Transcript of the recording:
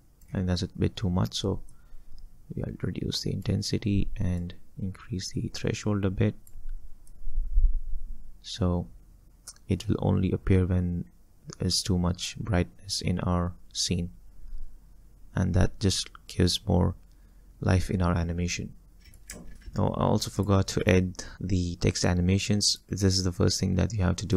I think that's a bit too much, so we'll reduce the intensity and increase the threshold a bit, so it will only appear when there's too much brightness in our scene, and that just gives more life in our animation. Now, I also forgot to add the text animations. This is the first thing that you have to do.